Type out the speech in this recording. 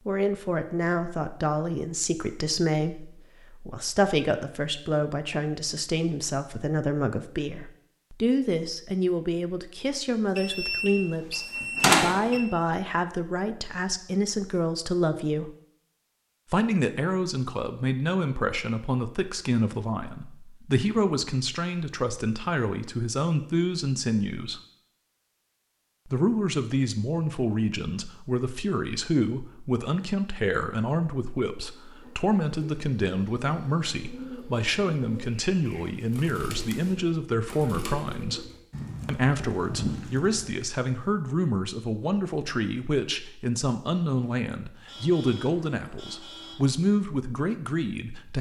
"We're in for it now," thought Dolly in secret dismay, while Stuffy got the first blow by trying to sustain himself with another mug of beer. "Do this, and you will be able to kiss your mothers with clean lips, and by have the right to ask innocent girls to love you." Finding that arrows and club made no impression upon the thick skin of the lion, the hero was constrained to trust entirely to his own thews and sinews. The rulers of these mournful regions were the Furies who, with unkempt hair and armed with whips, tormented the condemned without mercy by showing them continually in mirrors the images of their former crimes. And afterwards, Eurystheus, having heard rumors of a wonderful tree which, in some unknown land, yielded golden apples, was moved with great greed to